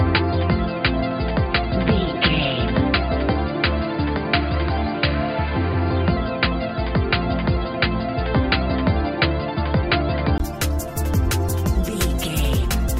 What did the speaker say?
(no speech)